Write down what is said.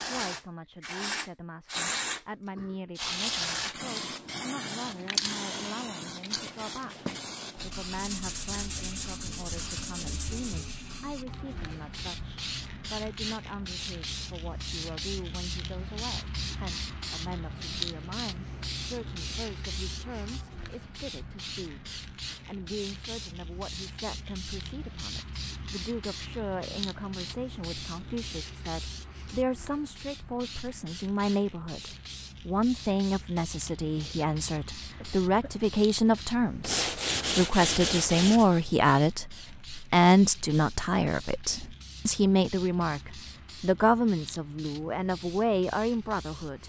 Why so much ado? Said the master, at my merely permitting him to go, and not rather at my allowing him to draw back. If a man have cleansed himself in order to come and see me, I receive him as such, but I do not undertake for what he will do when he goes away. Hence, a man of superior mind, certain first of his terms, is fitted to speak, and being certain of what he said can proceed upon it. The Duke of Sheh, in a conversation with Confucius, said, "There are some straightforward persons in my neighborhood." "One thing of necessity," he answered, "the rectification of terms." Requested to say more, he added, "And do not tire of it." He made the remark, "The governments of Lu and of Wei are in brotherhood.